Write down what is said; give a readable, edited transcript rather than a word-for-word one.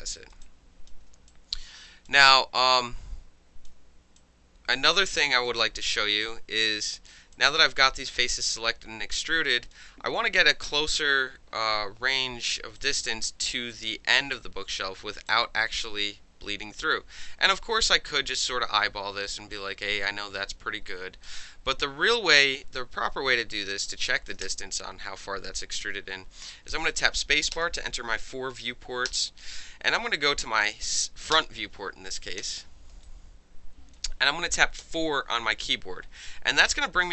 That's it. Now, another thing I would like to show you is, now that I've got these faces selected and extruded, I want to get a closer range of distance to the end of the bookshelf without actually bleeding through. And of course I could just sort of eyeball this and be like, hey, I know that's pretty good. But the real way, the proper way to do this, to check the distance on how far that's extruded in, is I'm going to tap spacebar to enter my 4 viewports, and I'm going to go to my front viewport in this case, and I'm going to tap 4 on my keyboard, and that's going to bring me